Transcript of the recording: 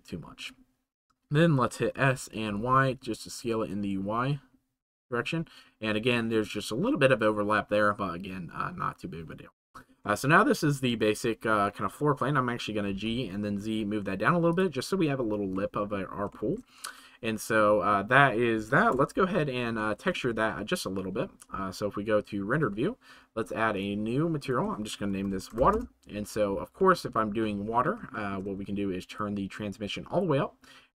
too much. Then let's hit S and Y just to scale it in the Y direction. And again, there's just a little bit of overlap there, but again, not too big of a deal. So now this is the basic kind of floor plan. I'm actually going to G and then Z, move that down a little bit just so we have a little lip of our pool. And so that is that. Let's go ahead and texture that just a little bit. So if we go to rendered view, let's add a new material. I'm just going to name this water. And so, of course, if I'm doing water, what we can do is turn the transmission all the way up.